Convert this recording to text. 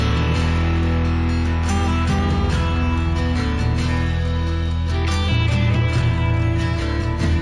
(no speech)